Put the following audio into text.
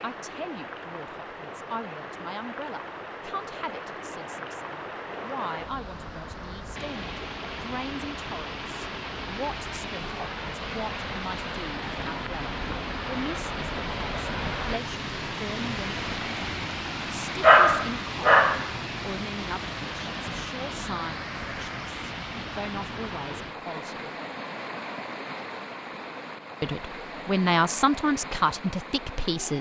I tell you, Lord Hopkins, I want my umbrella. Can't have it, said Simpson. Why, I want to go to the East End. It rains in torrents. What, screamed Hopkins, what am I to do with an umbrella? When this is the case, the flesh will be firm when it comes. Stiffness in coral, or in any other fish, is a sure sign of freshness, though not always of quality. When they are sometimes cut into thick pieces